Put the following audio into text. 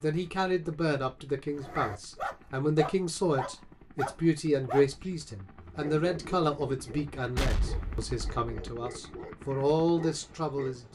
Then he carried the bird up to the king's palace, and when the king saw it, its beauty and grace pleased him, and the red colour of its beak and legs was his coming to us. For all this trouble is